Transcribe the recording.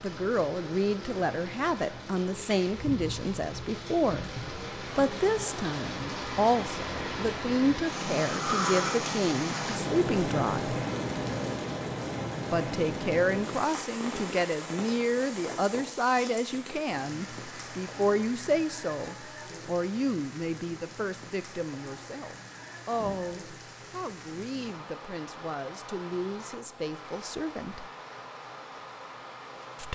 The girl agreed to let her have it on the same conditions as before, but this time also the queen took care to give the king a sleeping draught. "But take care in crossing to get as near the other side as you can before you say so, or you may be the first victim yourself." Oh, how grieved the prince was to lose his faithful servant!